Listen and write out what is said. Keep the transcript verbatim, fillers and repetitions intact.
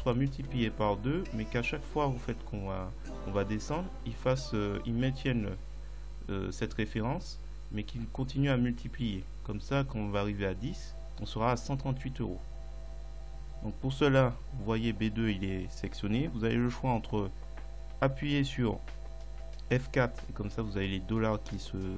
soit multiplié par deux, mais qu'à chaque fois au fait qu'on va, on va descendre, ils, fassent, euh, ils maintiennent euh, cette référence, mais qu'ils continuent à multiplier. Comme ça, quand on va arriver à dix, on sera à cent trente-huit euros. Donc pour cela, vous voyez B deux, il est sectionné. Vous avez le choix entre appuyer sur F quatre, et comme ça vous avez les dollars qui se